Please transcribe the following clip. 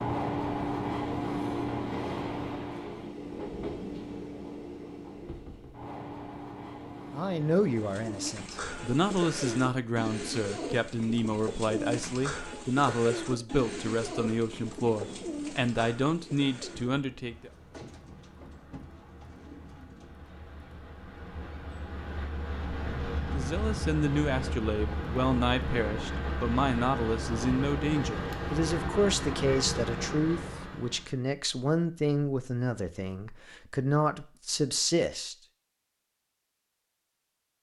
I know you are innocent. The Nautilus is not aground, sir, Captain Nemo replied icily. The Nautilus was built to rest on the ocean floor, and I don't need to undertake that. The Zealous and the new astrolabe well nigh perished, but my Nautilus is in no danger. It is of course the case that a truth which connects one thing with another thing could not subsist